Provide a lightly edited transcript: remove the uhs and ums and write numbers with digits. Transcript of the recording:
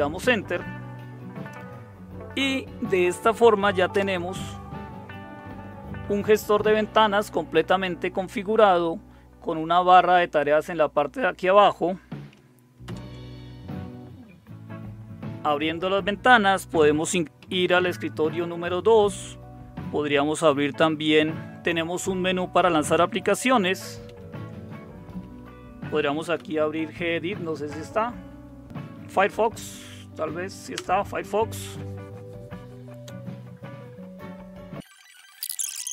damos Enter y de esta forma ya tenemos un gestor de ventanas completamente configurado con una barra de tareas en la parte de aquí abajo. Abriendo las ventanas podemos ir al escritorio número 2, podríamos abrir también, tenemos un menú para lanzar aplicaciones, podríamos aquí abrir Gedit, no sé si está, Firefox, tal vez si está Firefox.